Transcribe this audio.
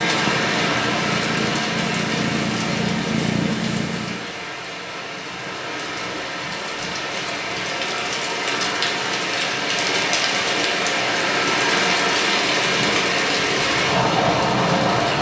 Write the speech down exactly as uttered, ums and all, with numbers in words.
(no speech)